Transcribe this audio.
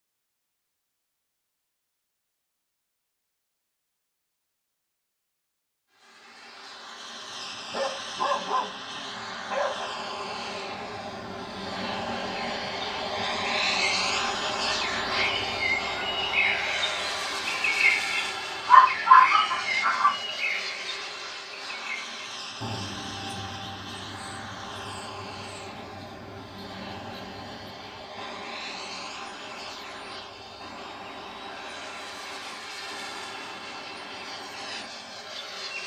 (no speech)